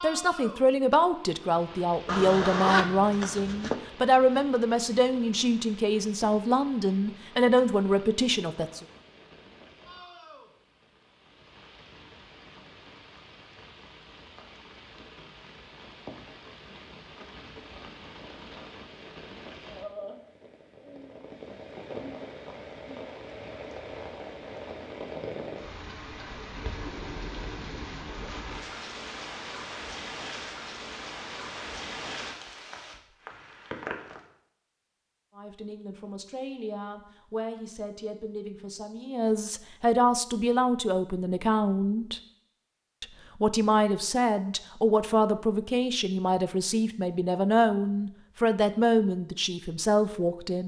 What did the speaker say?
"There's nothing thrilling about it," growled the older man, rising. "But I remember the Macedonian shooting case in South London, and I don't want a repetition of that sort." In England from Australia, where he said he had been living for some years, had asked to be allowed to open an account. What he might have said, or what further provocation he might have received may be never known, for at that moment the chief himself walked in.